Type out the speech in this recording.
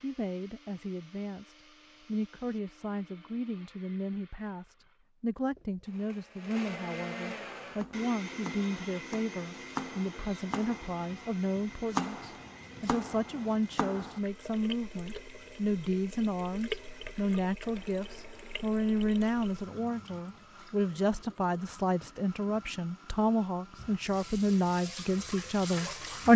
He made, as he advanced, many courteous signs of greeting to the men he passed, neglecting to notice the women, however, like one who deemed their favor, in the present enterprise, of no importance, until such a one chose to make some movement. No deeds in arms, no natural gifts, nor any renown as an orator, would have justified the slightest interruption. Tomahawks and sharpened their knives against each other, or